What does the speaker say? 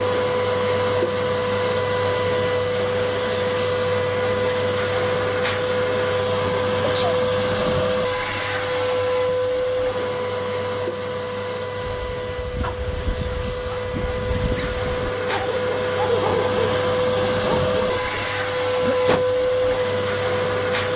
(no speech)